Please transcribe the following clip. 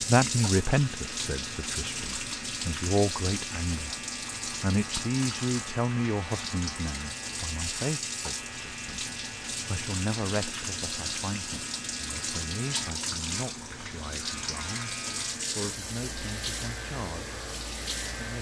That me repenteth, said Sir Tristram, of your great anger, and it please you tell me your husband's name. By my faith, said Sir Tristram, I shall never rest till that I find him. And for me, I cannot drive his arms, for it is no thing to my charge.